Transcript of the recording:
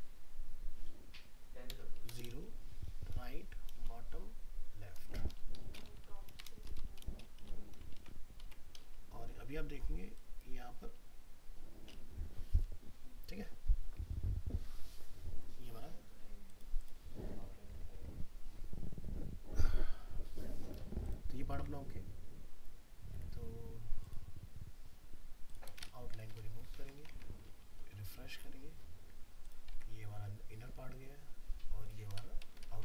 0, right, bottom, left। और अभी आप देखेंगे यहाँ पर, ठीक है, ये हमारा तो ये पार्ट अपना ओके। तो आउटलाइन को रिमूव करेंगे, रिफ्रेश करेंगे, ये हमारा इनर पार्ट गया है और ये हमारा